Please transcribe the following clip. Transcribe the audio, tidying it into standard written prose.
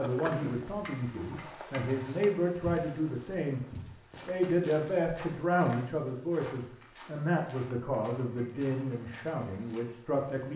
The one he was talking to, and his neighbor tried to do the same. They did their best to drown each other's voices, and that was the cause of the din and shouting which struck